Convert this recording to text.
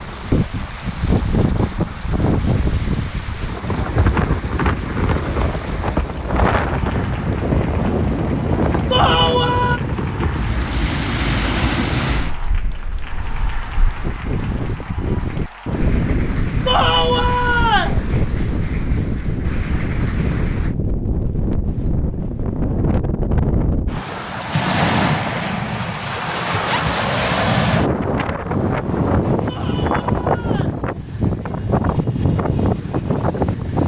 (no speech)